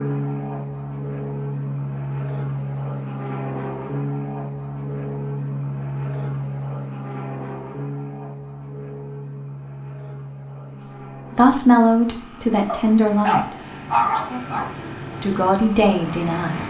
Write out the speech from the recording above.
Thus mellowed to that tender light, to gaudy day denied,